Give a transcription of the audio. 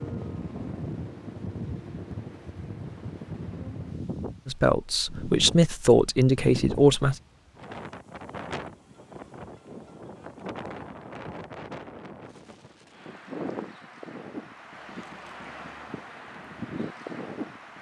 belts, which Smith thought indicated automatic.